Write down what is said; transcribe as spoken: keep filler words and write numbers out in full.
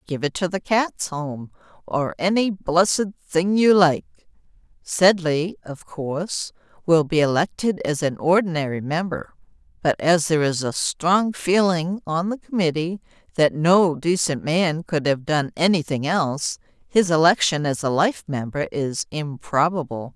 Give it to the Cats' Home, or any blessed thing you like. Sedley, of course, will be elected as an ordinary member, but as there is a strong feeling on the committee that no decent man could have done anything else, his election as a life member is improbable.